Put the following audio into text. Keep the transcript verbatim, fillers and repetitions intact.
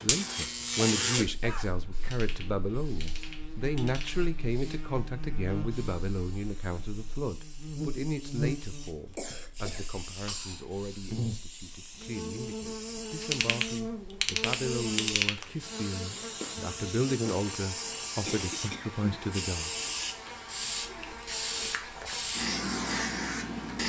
Later, when the Jewish exiles were carried to Babylonia, they naturally came into contact again with the Babylonian account of the flood, but in its later form, as the comparisons already instituted clearly indicate, disembarking, the Babylonian rower kissed the earth, and after building an altar, offered a sacrifice to the gods.